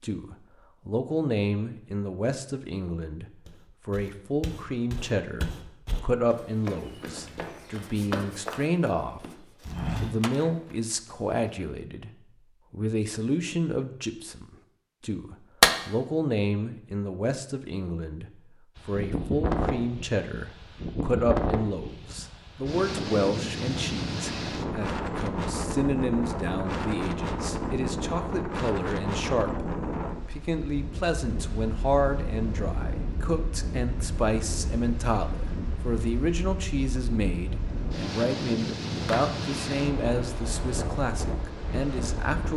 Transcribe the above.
2. Local name in the west of England for a full cream cheddar put up in loaves. After being strained off, the milk is coagulated with a solution of gypsum. 2. Local name in the west of England for a full cream cheddar put up in loaves. The words Welsh and cheese have become synonyms down the ages. It is chocolate color and sharp, piquantly pleasant when hard and dry. Cooked and spiced Emmentaler, for the original cheese is made and ripened about the same as the Swiss classic, and is afterwards